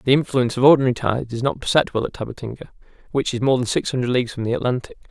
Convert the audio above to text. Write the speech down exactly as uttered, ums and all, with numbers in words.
The influence of ordinary tides is not perceptible at Tabatinga, which is more than six hundred leagues from the Atlantic,